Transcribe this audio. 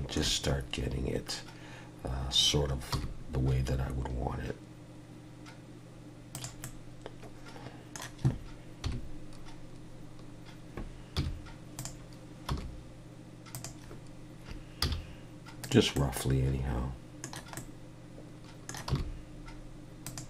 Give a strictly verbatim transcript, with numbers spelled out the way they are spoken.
just start getting it uh, sort of the way that I would want it. Just roughly anyhow.